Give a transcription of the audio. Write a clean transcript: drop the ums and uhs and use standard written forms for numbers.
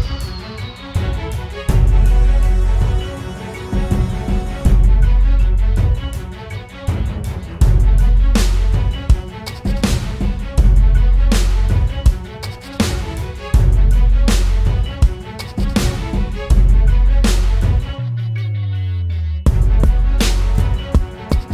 (no speech)